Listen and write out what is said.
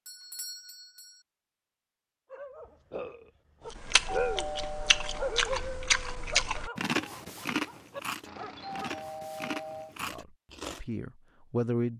Here, whether it